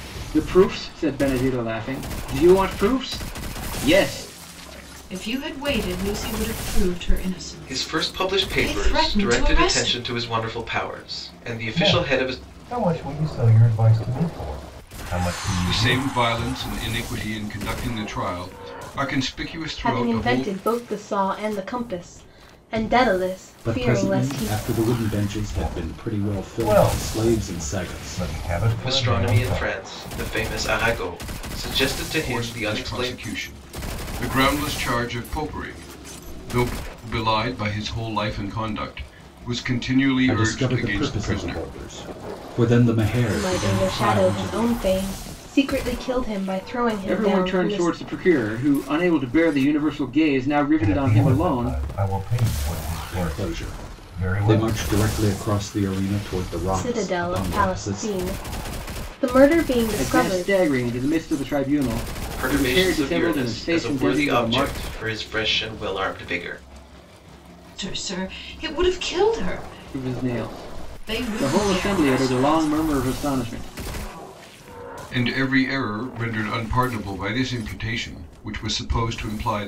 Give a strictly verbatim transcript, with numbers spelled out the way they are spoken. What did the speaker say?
The proofs? Said Benedetto, laughing. Do you want proofs? Yes. If you had waited, Lucy would have proved her innocence. His first published papers directed to attention to his wonderful powers, and the official yeah. head of his... How much will you sell your advice to me for? How much will you... The same violence and iniquity in conducting the trial are conspicuous throughout Having invented the whole... both the saw and the compass, and Daedalus, but fearing lest he... after the wooden benches had been pretty well filled well, with slaves and sagas, astronomy in France, the famous Arago, suggested to him the unexplained... prosecution. The groundless charge of popery, though belied by his whole life and conduct, was continually I urged against the, the prisoner. For then the Mahars might overshadow his own fame, secretly killed him by throwing him Everyone down. Everyone turned towards the procurator, who, unable to bear the universal gaze, now riveted on him alone. I will pay you for his pleasure. Very well. They marched directly across the arena toward the rocks. Citadel of Palestine. The murder being discovered. Staggering into the midst of the tribunal. Perturbations of Uranus as a worthy object for his fresh and well-armed vigor. Sir, sir, it would have killed her. With his nails. The whole assembly uttered a long murmur of astonishment. And every error rendered unpardonable by this imputation, which was supposed to imply